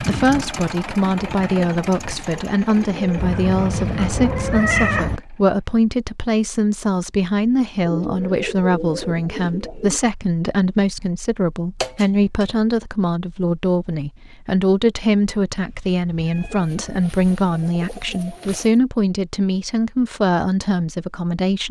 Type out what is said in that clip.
The first body, commanded by the Earl of Oxford and under him by the Earls of Essex and Suffolk, were appointed to place themselves behind the hill on which the rebels were encamped. The second, and most considerable, Henry put under the command of Lord Daubeney, and ordered him to attack the enemy in front and bring on the action. Were soon appointed to meet and confer on terms of accommodation.